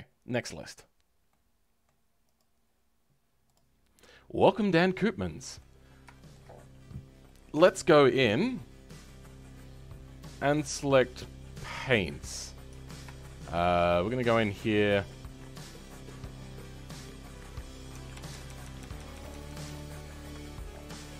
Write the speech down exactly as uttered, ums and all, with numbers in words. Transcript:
Next list. Welcome, Dan Koopmans. Let's go in and select paints. Uh, we're going to go in here.